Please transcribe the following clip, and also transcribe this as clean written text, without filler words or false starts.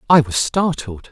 I was startled.